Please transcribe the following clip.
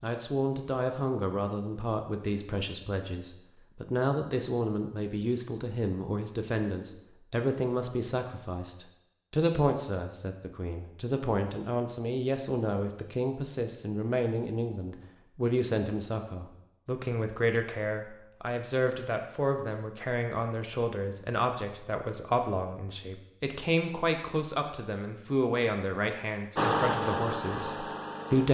I had sworn to die of hunger rather than part with these precious pledges; but now that this ornament may be useful to him or his defenders, everything must be sacrificed." "To the point, sir," said the queen, "to the point, and answer me, yes or no, if the king persists in remaining in England, will you send him succor?" Looking with greater care, I observed that 4 of them were carrying on their shoulders an object that was oblong in shape. It came quite close up to them and flew away on their right hands, in front of the horses.